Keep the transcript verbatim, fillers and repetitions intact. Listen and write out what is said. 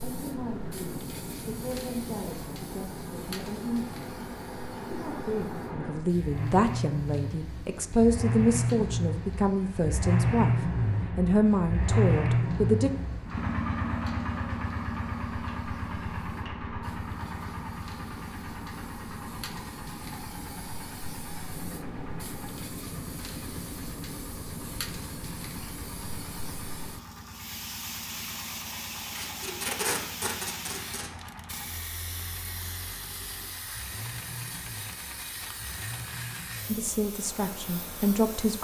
Leaving that young lady exposed to the misfortune of becoming Thurston's wife, and her mind toiled with the dip. The distraction and dropped his